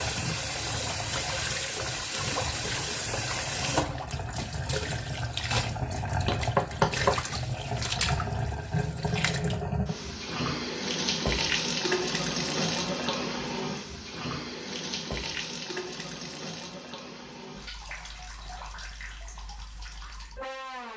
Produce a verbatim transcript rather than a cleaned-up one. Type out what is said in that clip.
(no speech)